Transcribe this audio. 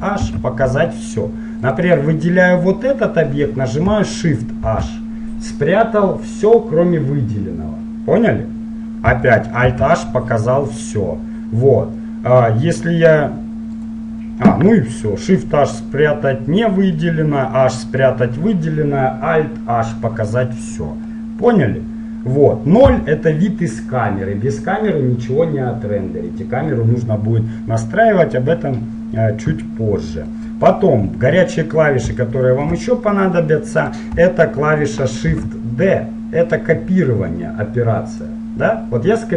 H, показать все. Например, выделяю вот этот объект, нажимаю Shift-H. Спрятал все, кроме выделенного. Поняли? Опять Alt-H, показал все. Вот. Если я... ну и все. Shift-H спрятать не выделено, H спрятать выделено, Alt-H показать все. Поняли? Вот. 0 это вид из камеры. Без камеры ничего не отрендерите. Камеру нужно будет настраивать, об этом чуть позже. Потом горячие клавиши, которые вам еще понадобятся, это клавиша Shift-D. Это копирование операция. Да? Вот я